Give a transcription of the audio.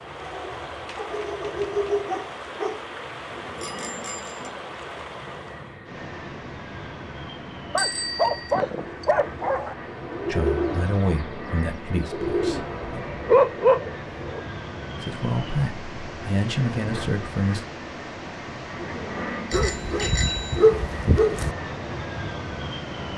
Joe led away from that hideous place. Since we're all back, the engine began a search for Miss.